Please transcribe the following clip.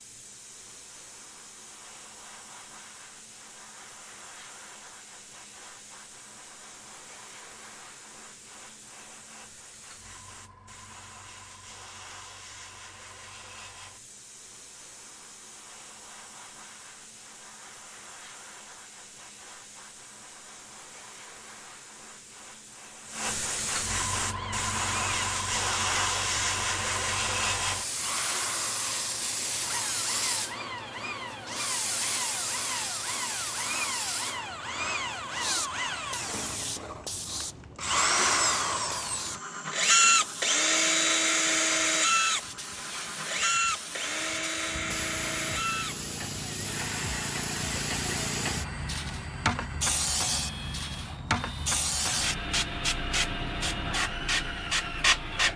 (no speech)